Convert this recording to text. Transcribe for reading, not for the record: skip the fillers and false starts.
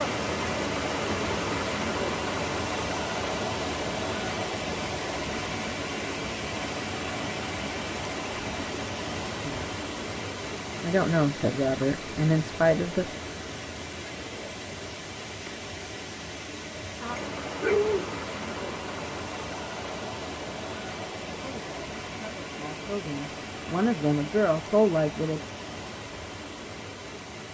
I don't know, said Robert, and in spite of the... One of them, a girl, soul-like little